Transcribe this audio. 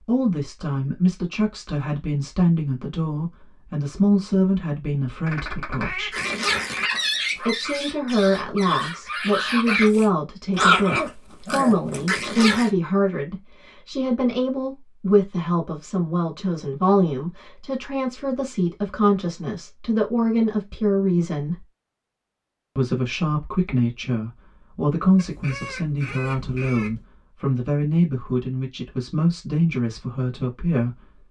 All this time Mr. Chuckster had been standing at the door, and the small servant had been afraid to approach. It seemed to her at last that she would do well to take a breath. Formerly, when heavy-hearted, she had been able, with the help of some well-chosen volume, to transfer the seat of consciousness to the organ of pure reason. It was of a sharp, quick nature, or the consequence of sending her out alone, from the very neighbourhood in which it was most dangerous for her to appear.